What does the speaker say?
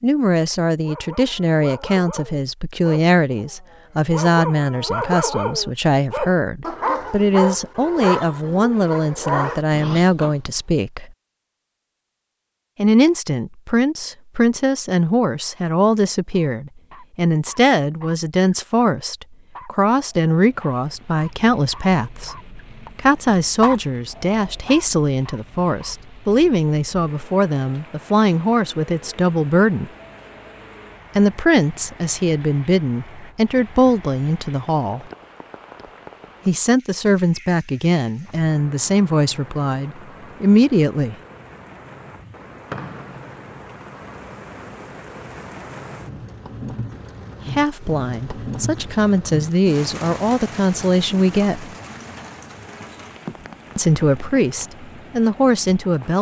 Numerous are the traditionary accounts of his peculiarities, of his odd manners and customs, which I have heard, but it is only of one little incident that I am now going to speak. In an instant, prince, princess, and horse had all disappeared, and instead was a dense forest, crossed and recrossed by countless paths. Kotzai's soldiers dashed hastily into the forest, believing they saw before them the flying horse with its double burden. And the prince, as he had been bidden, entered boldly into the hall. He sent the servants back again, and the same voice replied, "Immediately." Half-blind, such comments as these are all the consolation we get. Into a priest, and the horse into a bell